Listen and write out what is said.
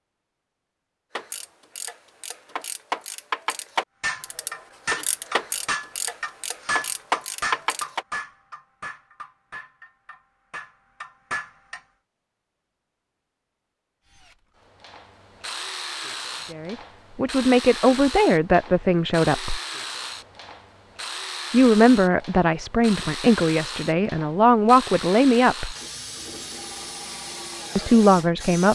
Which would make it over there that the thing showed up. You remember that I sprained my ankle yesterday, and a long walk would lay me up. Those 2 loggers came up,